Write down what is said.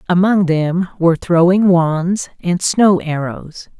Among them were throwing wands and snow arrows.